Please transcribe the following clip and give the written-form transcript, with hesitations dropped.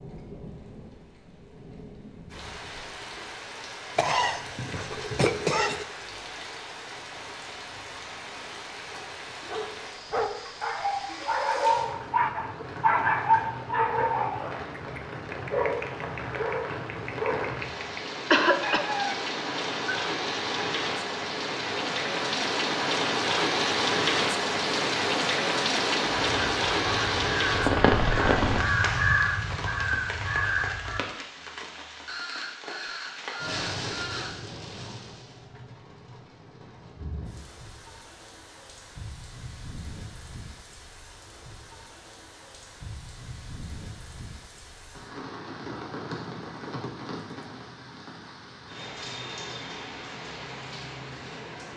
(no speech)